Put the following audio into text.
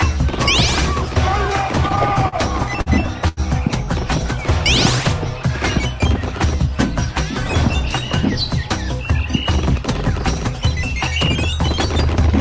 (no speech)